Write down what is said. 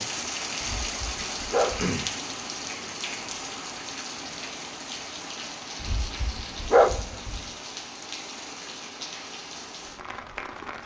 (no speech)